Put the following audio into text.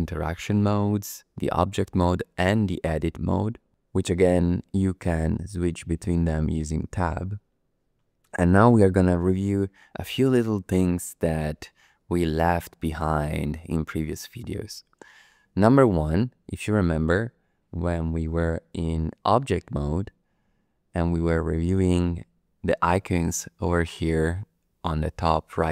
interaction modes, the object mode and the edit mode, which again, you can switch between them using tab. And now we are gonna review a few little things that we left behind in previous videos. Number one, if you remember, when we were in object mode and we were reviewing the icons over here on the top right